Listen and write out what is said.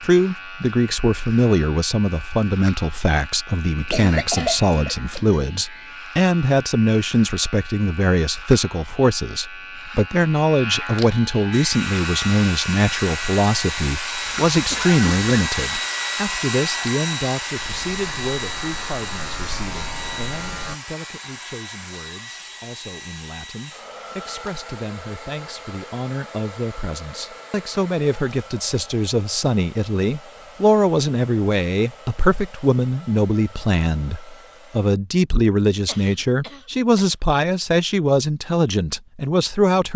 True, the Greeks were familiar with some of the fundamental facts of the mechanics of solids and fluids, and had some notions respecting the various physical forces, but their knowledge of what until recently was known as natural philosophy was extremely limited. After this, the young doctor proceeded to where the three cardinals were seated, and, in delicately chosen words, also in Latin, expressed to them her thanks for the honor of their presence. Like so many of her gifted sisters of sunny Italy, Laura was in every way a perfect woman nobly planned. Of a deeply religious nature, she was as pious as she was intelligent, and was throughout